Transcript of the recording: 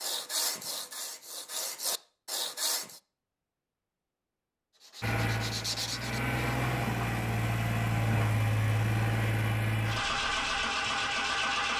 (no speech)